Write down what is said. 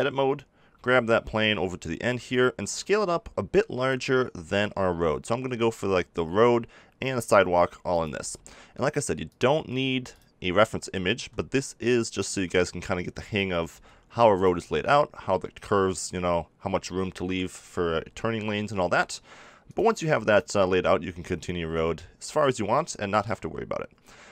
edit mode, grab that plane over to the end here, and scale it up a bit larger than our road. So I'm going to go for like the road and the sidewalk all in this. And like I said, you don't need a reference image, but this is just so you guys can kind of get the hang of how a road is laid out, how the curves, you know, how much room to leave for turning lanes and all that. But once you have that laid out, you can continue your road as far as you want and not have to worry about it.